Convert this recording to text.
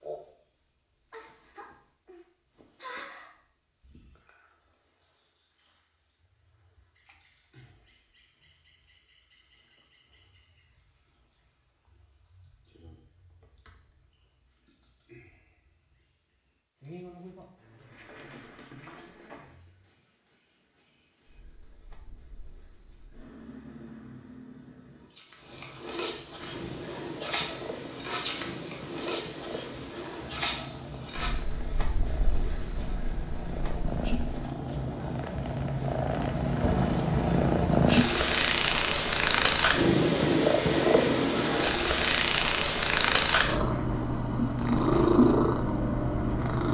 Hingon ako Pak.